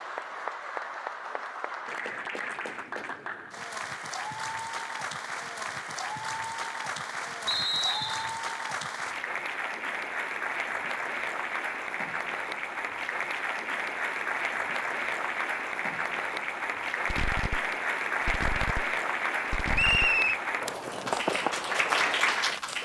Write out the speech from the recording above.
(no speech)